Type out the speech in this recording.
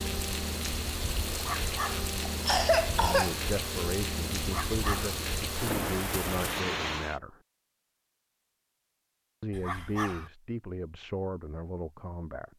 In his desperation, he concluded that the stupidity did not greatly matter. As beings deeply absorbed in their little combat.